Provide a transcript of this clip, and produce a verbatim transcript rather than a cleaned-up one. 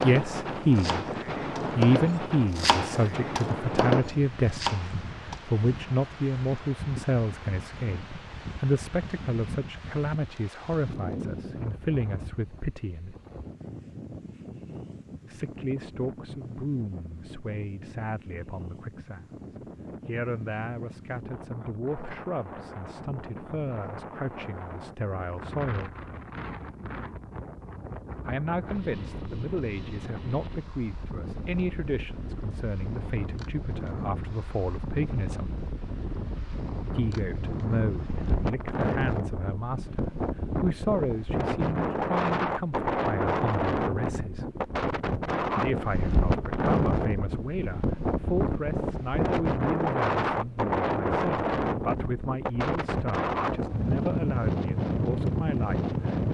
Yes, he, even he, is subject to the fatality of destiny, from which not the immortals themselves can escape, and the spectacle of such calamities horrifies us in filling us with pity and sickly stalks of broom swayed sadly upon the quicksands. Here and there were scattered some dwarf shrubs and stunted firs crouching on the sterile soil. I am now convinced that the Middle Ages have not bequeathed to us any traditions concerning the fate of Jupiter after the fall of paganism. He-goat moaned and licked the hands of her master, whose sorrows she seemed trying to comfort by her humble caresses. And if I have not become a famous whaler, the fault rests neither with Neil Madison nor with myself, but with my evil star, which has never allowed me in the course of my life